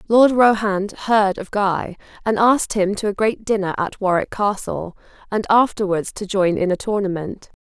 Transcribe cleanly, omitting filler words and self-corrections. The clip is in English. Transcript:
Lord Rohand heard of Guy, and asked him to a great dinner at Warwick Castle, and afterwards to join in a tournament.